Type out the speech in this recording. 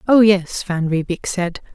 "Oh yes," Van Riebeek said.